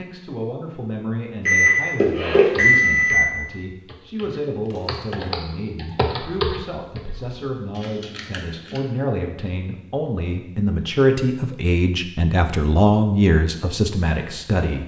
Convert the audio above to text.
Thanks to a wonderful memory and a highly developed reasoning faculty, she was able, while studying in Maiden, to prove herself the possessor of knowledge that is ordinarily obtained only in the maturity of age and after long years of systematic study.